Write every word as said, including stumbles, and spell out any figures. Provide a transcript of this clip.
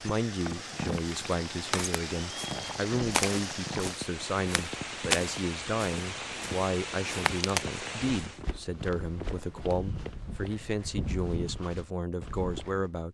Mind you, Julius wagged his finger again, I only believe he killed Sir Simon, but as he is dying, why, I shall do nothing. Indeed, said Durham, with a qualm, for he fancied Julius might have learned of Gore's whereabouts.